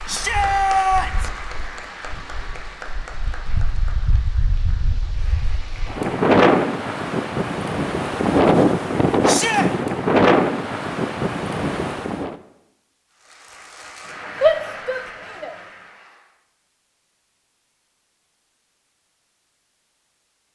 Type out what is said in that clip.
Shit! Shit!